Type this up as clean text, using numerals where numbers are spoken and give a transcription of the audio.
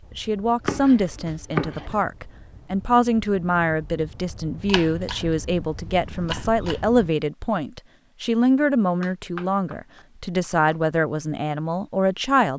She had walked some distance into the park, and pausing to admire a bit of distant view that she was able to get from a slightly elevated point, she lingered a moment or two longer, to decide whether it was an animal or a child